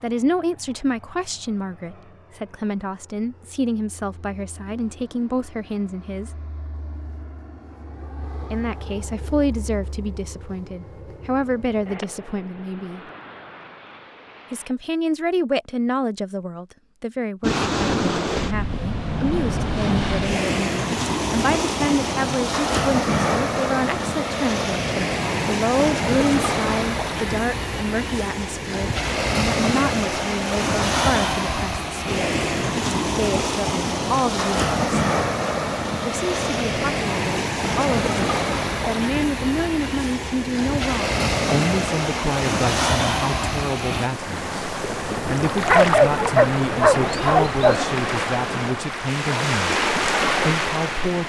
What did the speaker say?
"That is no answer to my question, Margaret," said Clement Austin, seating himself by her side and taking both her hands in his. "In that case, I fully deserve to be disappointed, however bitter the disappointment may be." His companion's ready wit and knowledge of the world, the very worst part of it, happy, amused him over the and by the time the travelers reached Winchester, they were on excellent terms with each other. The low, brooding sky, the dark and murky atmosphere, and that monotonous room were going far to depress the spirit. Each day is struggling with all the universe. There seems to be a popular belief all over the world that a man with $1 million of money can do no wrong. Only from the cry of thy son how terrible that is. And if it comes not to me in so terrible a shape as that in which it came to him, think how poor